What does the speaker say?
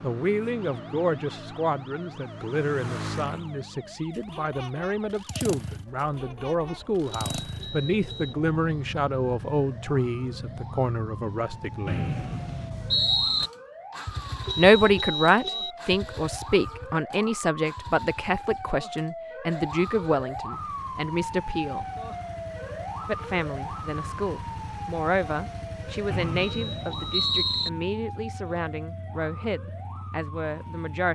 The wheeling of gorgeous squadrons that glitter in the sun is succeeded by the merriment of children round the door of a schoolhouse, beneath the glimmering shadow of old trees at the corner of a rustic lane. Nobody could write, think or speak on any subject but the Catholic question and the Duke of Wellington and Mr. Peel. But family, then a school. Moreover, she was a native of the district immediately surrounding Roe Head, as were the majority